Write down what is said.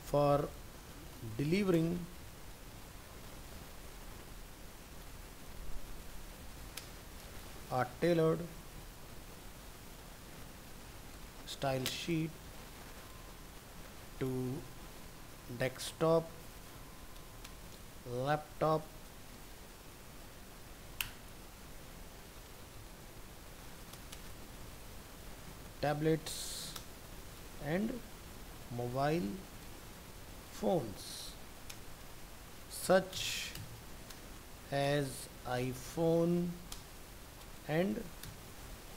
for delivering a tailored style sheet to desktop, laptop, tablets and mobile phones such as iPhone and